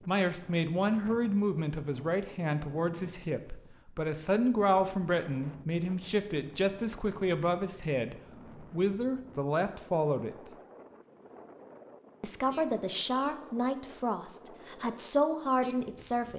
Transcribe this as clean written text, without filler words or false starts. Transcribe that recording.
Myers made one hurried movement of his right hand towards his hip, but a sudden growl from Bretton made him shift it just as quickly above his head, whither the left followed it. Discovered that the sharp night frost had so hardened its surface